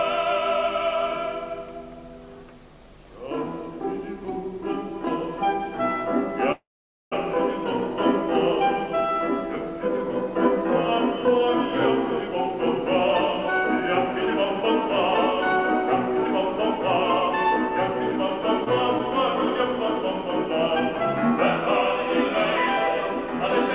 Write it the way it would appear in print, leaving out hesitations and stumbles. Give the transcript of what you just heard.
(no speech)